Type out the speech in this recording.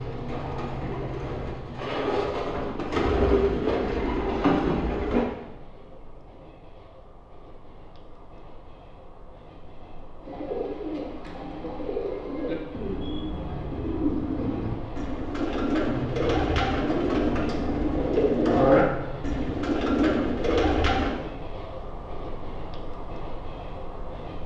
(no speech)